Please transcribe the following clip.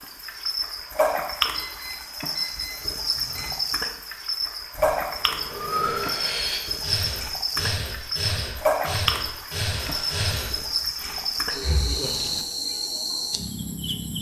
(no speech)